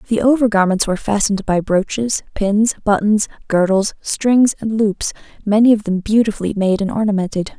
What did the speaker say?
The overgarments were fastened by brooches, pins, buttons, girdles, strings, and loops, many of them beautifully made and ornamented.